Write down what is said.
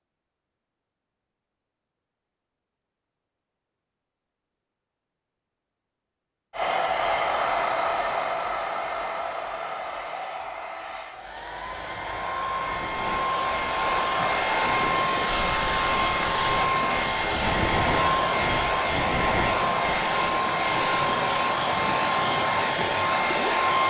(no speech)